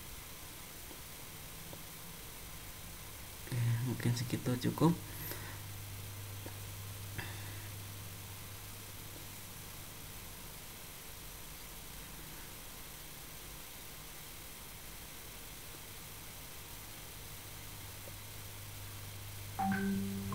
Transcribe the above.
Mungkin segitu cukup.